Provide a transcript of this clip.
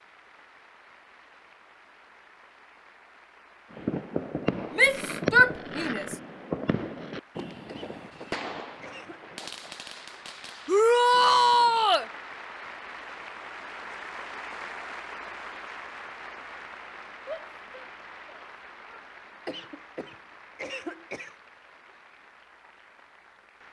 Mr. Penis. Roar!